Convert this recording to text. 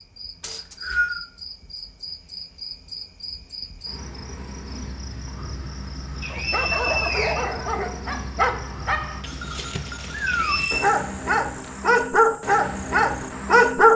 (no speech)